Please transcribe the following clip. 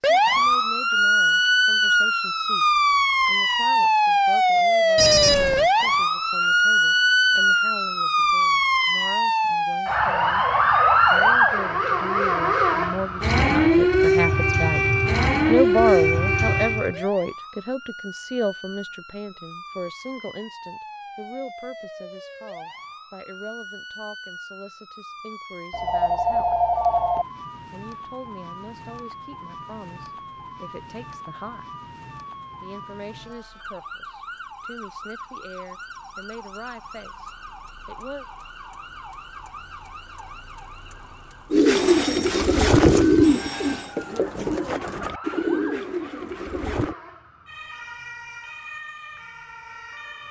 She made no denial. Conversation ceased, and the silence was broken only by the clanking of dishes upon the table and the howling of the gale. "Tomorrow I am going to town. Very important to do me a mortgage certificate for half its value." No borrower, however adroit, could hope to conceal from Mr. Pantin for a single instant the real purpose of his call by irrelevant talk and solicitous inquiries about his health. "And you've told me I must always keep my promise, if it takes the high." "The information is superfluous." Toomey sniffed the air and made a wry face. It was